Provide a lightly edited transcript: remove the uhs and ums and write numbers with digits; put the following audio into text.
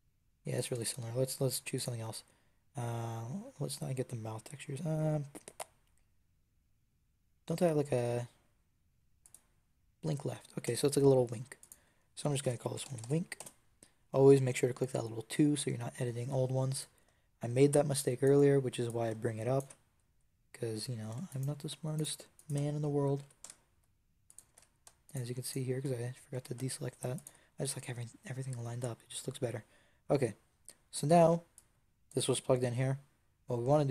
Yeah, it's really similar. Let's choose something else. Let's not get the mouth textures. Don't I have like a blink left? Okay, so it's like a little wink. So I'm just gonna call this one wink. Always make sure to click that little 2 so you're not editing old ones. I made that mistake earlier, which is why I bring it up. Because, you know, I'm not the smartest man in the world. As you can see here, because I forgot to deselect that. I just like everything lined up. It just looks better. Okay, so now this was plugged in here. What we want to do